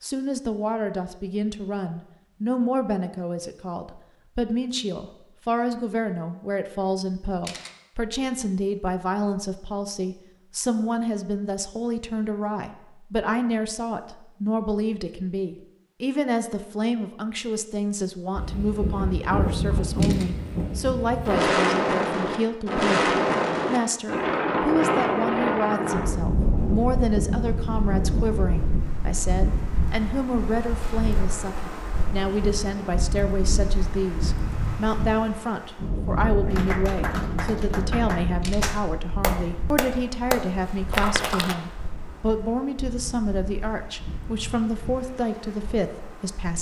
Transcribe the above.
Soon as the water doth begin to run, no more Beneco is it called, but Mincio, far as Governo, where it falls in Po. Perchance indeed by violence of palsy, some one has been thus wholly turned awry, but I ne'er saw it, nor believed it can be. Even as the flame of unctuous things is wont to move upon the outer surface only, so likewise was it there from heel to point. Master, who is that one who writhes himself, more than his other comrades quivering, I said, and whom a redder flame is sucking? Now we descend by stairways such as these. Mount thou in front, for I will be midway, so that the tail may have no power to harm thee. Nor did he tire to have me clasped to him, but bore me to the summit of the arch, which from the 4th dyke to the 5th is passing.